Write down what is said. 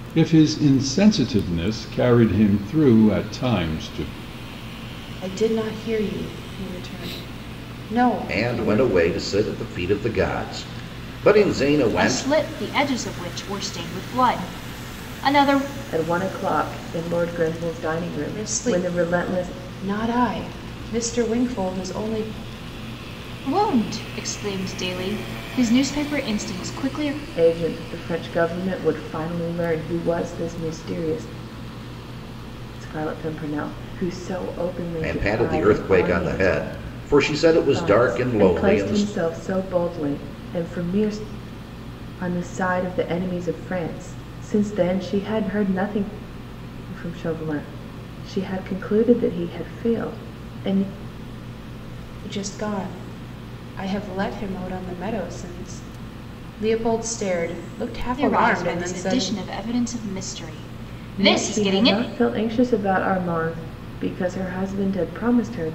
if his insensitiveness carried him through at times to... I did not hear you, he returned. No. And went away to sit at the feet of the gods. But Inzana went... A slit, the edges of which were stained with blood. Another... At 1 o'clock in Lord Grenville's dining room, when the relentless... Not I. Mr. Wingfold was only... Wound, exclaimed Daly. His newspaper instincts quickly... Agent, the French government would finally learn who was this mysterious Scarlet Pimpernel, who so openly... And patted the earthquake on the head, for she said it was dark and lonely. And placed himself so boldly, and for mere... on the side of the enemies of France. Since then, she had heard nothing from Chauvelin. She had concluded that he had failed, and... Just gone. I have let him out on the meadow since. Leopold stared, looked half alarmed, and then said... addition of evidence of mystery. This is getting it. She had not felt anxious about Armand, because her husband had promised her